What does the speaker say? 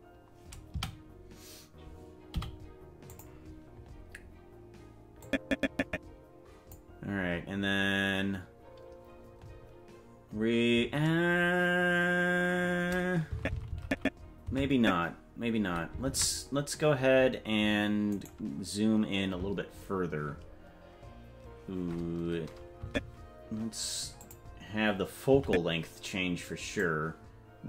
Alright, and then maybe not. Maybe not. Let's go ahead and zoom in a little bit further. Ooh, let's have the focal length change for sure.